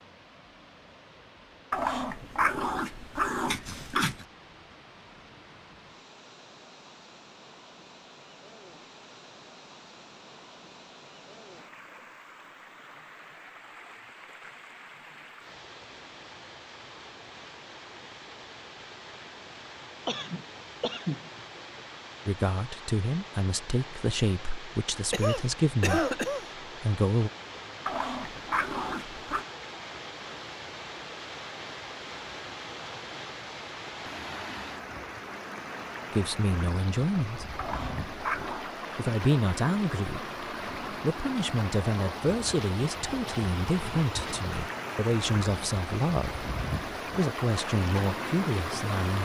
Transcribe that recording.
Regard to him, I must take the shape which the spirit has given me, and go away. Gives me no enjoyment. If I be not angry, the punishment of an adversary is totally indifferent to me. The relations of self-love is a question more curious than